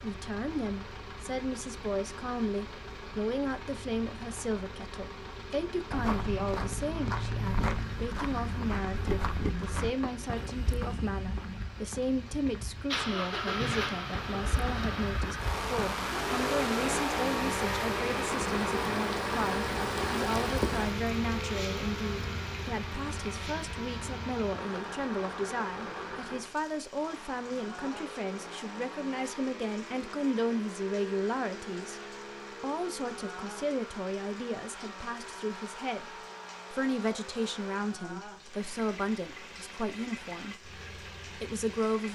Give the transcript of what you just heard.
"Return them," said Mrs. Boyce calmly, blowing out the flame of her silver kettle. "Thank you kindly all the same," she added, breaking off her narrative with the same uncertainty of manner, the same timid scrutiny of her visitor that Marcella had noticed before, under in recent ill usage or great assistance if he had to cry, and Oliver cried very naturally indeed. He had passed his first weeks at Mellor in a tremble of desire that his father's old family and country friends should recognize him again and condone his irregularities. All sorts of conciliatory ideas had passed through his head. Ferny vegetation round him, though so abundant, was quite uniform. It was a grove of